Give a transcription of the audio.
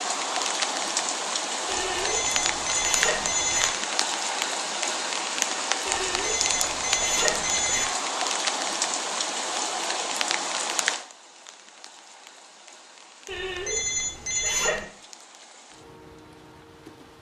(no speech)